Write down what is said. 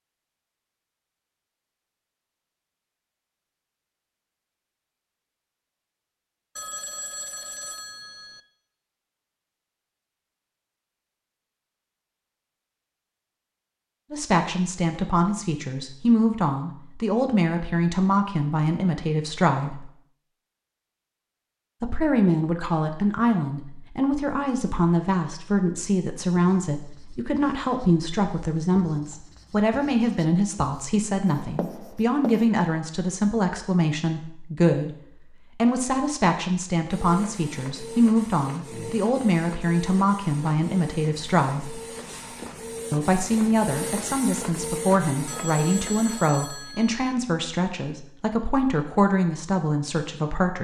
Satisfaction stamped upon his features, he moved on, the old mare appearing to mock him by an imitative stride. A prairie man would call it an island, and with your eyes upon the vast, verdant sea that surrounds it, you could not help being struck with the resemblance. Whatever may have been in his thoughts, he said nothing, beyond giving utterance to the simple exclamation, "Good!" And with satisfaction stamped upon his features, he moved on, the old mare appearing to mock him by an imitative stride. By seeing the other, at some distance before him, riding to and fro, in transverse stretches, like a pointer quartering the stubble in search of a partridge.